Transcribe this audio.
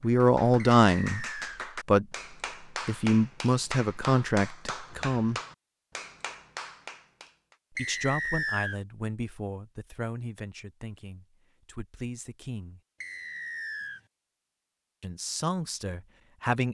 We are all dying, but if you must have a contract, come. Each dropped one eyelid when before the throne he ventured, thinking 'twould please the king. And songster, having